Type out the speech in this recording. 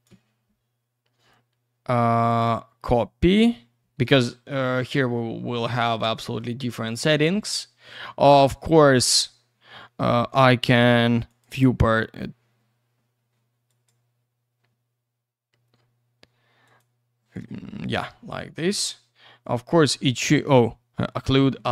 copy, because here we'll have absolutely different settings. Of course, I can view part. Yeah, like this. Of course, it should include